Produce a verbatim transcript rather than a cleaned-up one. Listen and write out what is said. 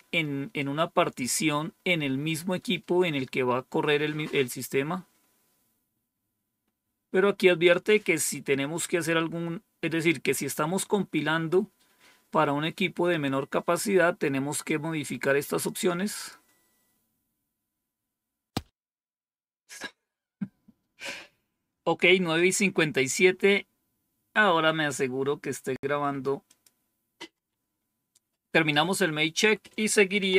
en, en una partición en el mismo equipo en el que va a correr el, el sistema. Pero aquí advierte que si tenemos que hacer algún, es decir, que si estamos compilando para un equipo de menor capacidad, tenemos que modificar estas opciones. Ok, nueve y cincuenta y siete. Ahora me aseguro que esté grabando. Terminamos el make check y seguiría